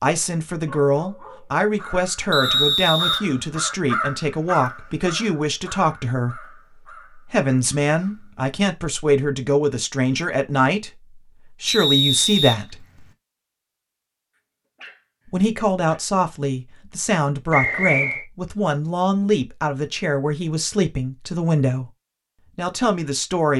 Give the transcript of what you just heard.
I send for the girl. I request her to go down with you to the street and take a walk, because you wish to talk to her. Heavens, man, I can't persuade her to go with a stranger at night. Surely you see that. When he called out softly, the sound brought Greg, with one long leap out of the chair where he was sleeping, to the window. Now tell me the story